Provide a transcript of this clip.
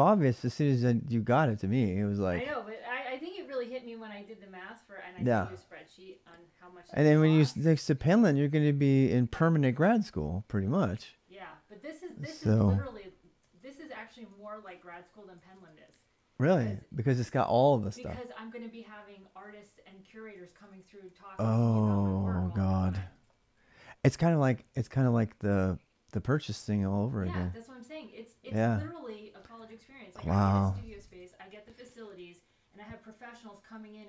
obvious as soon as you got it to me. It was like, I know, but I think it really hit me when I did the math and I did a spreadsheet on how much. And then when you next to Penland, you're going to be in permanent grad school, pretty much. Yeah, but this is actually more like grad school than Penland is. Really? Because it's got all of the stuff. Because I'm going to be having artists and curators coming through talking about my work. Oh God. It's kind of like the purchasing all over again. Yeah, that's what I'm saying. It's literally a college experience. Like, I get a studio space, I get the facilities, and I have professionals coming in